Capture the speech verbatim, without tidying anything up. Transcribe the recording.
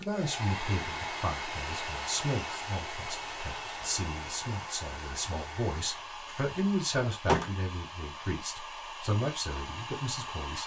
Those from the period of the Chronicles were smooth, no prospect, seas, not so with a small voice, but inward satisfactory never increased, so much so indeed that Missus Corley's